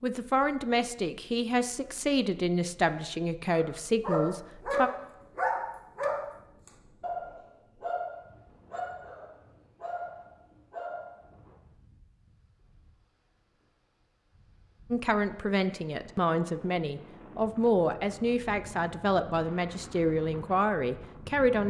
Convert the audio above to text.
With the foreign domestic, he has succeeded in establishing a code of signals, current preventing it, minds of many, of more, as new facts are developed by the magisterial inquiry carried on